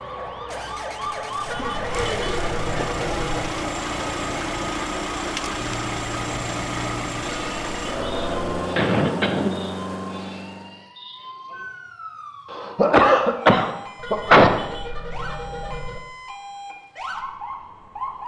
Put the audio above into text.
(no speech)